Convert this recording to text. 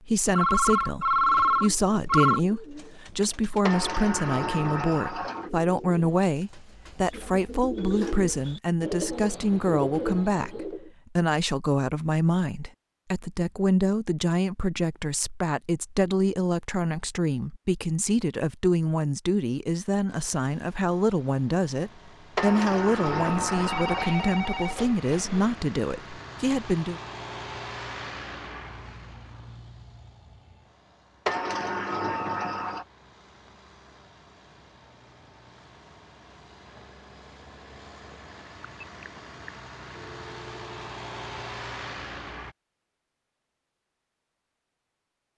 He sent up a signal. You saw it, didn't you? Just before Miss Prince and I came aboard. If I don't run away, that frightful blue prison and the disgusting girl will come back. Then I shall go out of my mind. At the deck window, the giant projector spat its deadly electronic stream. Be conceited of doing one's duty is then a sign of how little one does it, and how little one sees what a contemptible thing it is not to do it. He had been doing...